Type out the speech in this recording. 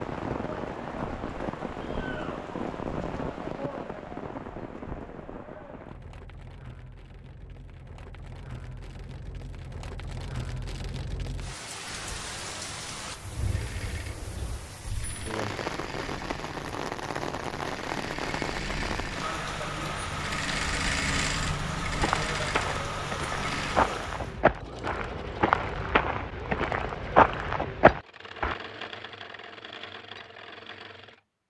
(no speech)